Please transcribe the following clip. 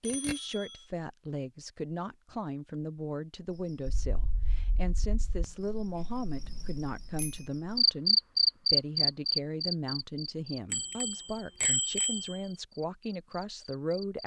Davy's short, fat legs could not climb from the board to the windowsill, and since this little Mohammed could not come to the mountain, Betty had to carry the mountain to him. Dogs barked and chickens ran squawking across the road